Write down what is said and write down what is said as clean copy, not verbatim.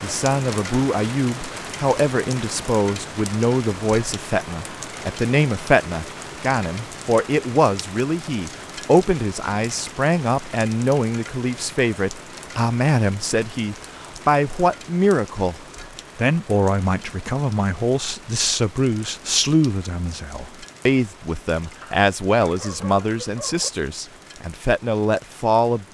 the son of Abu Ayyub, however indisposed, would know the voice of Fetnah. At the name of Fetnah, Ghanem, for it was really he, opened his eyes, sprang up, and knowing the Caliph's favorite, "Ah, madam," said he, "by what miracle?" Then, or I might recover my horse, this Sir Breuse slew the damsel, bathed with them, as well as his mothers and sisters, and Fetnah let fall a